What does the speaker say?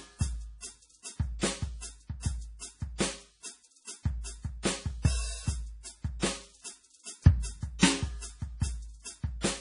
(no speech)